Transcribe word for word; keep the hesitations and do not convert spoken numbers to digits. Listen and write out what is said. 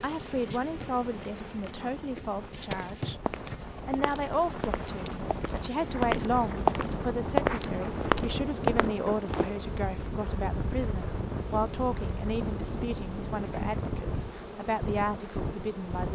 I have freed one insolvent debtor from a totally false charge, and now they all flock to me. But you had to wait long, for the secretary, who should have given the order for her to go, forgot about the prisoners, while talking and even disputing with one of her advocates about the article forbidden by the